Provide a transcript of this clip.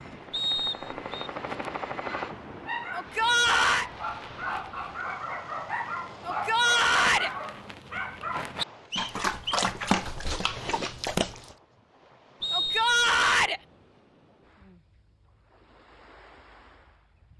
(no speech)